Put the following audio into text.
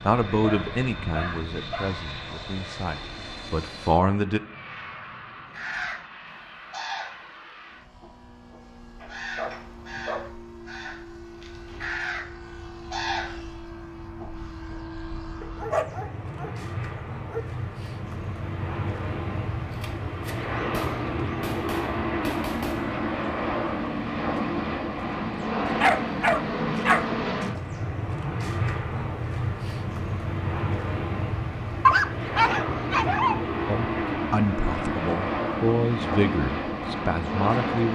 Not a boat of any kind was at present within sight, but far in the distance. Unprofitable, boy's vigor spasmodically